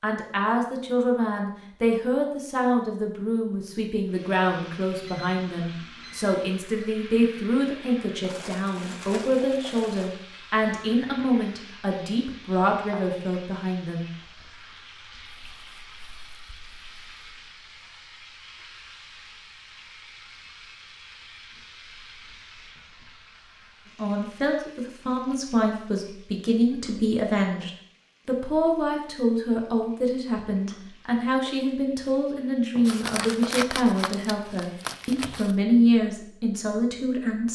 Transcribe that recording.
And as the children ran, they heard the sound of the broom sweeping the ground close behind them. So instantly they threw the handkerchief down over their shoulder, and in a moment a deep, broad river flowed behind them. Anne felt that the farmer's wife was beginning to be avenged. The poor wife told her all that had happened, and how she had been told in a dream of the witch's power to help her, for many years in solitude and